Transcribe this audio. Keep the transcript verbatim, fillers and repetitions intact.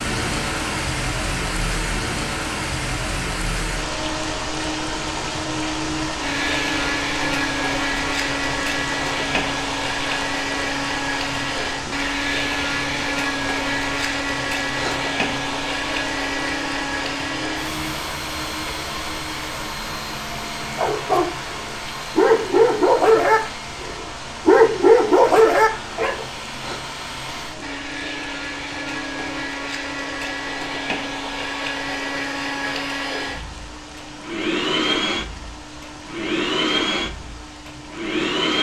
(no speech)